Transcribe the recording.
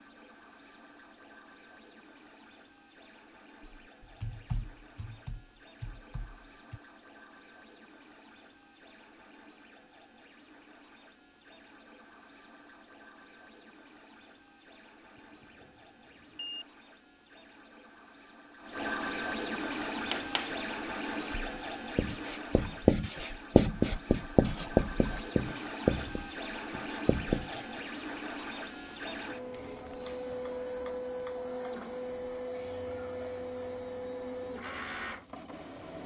(no speech)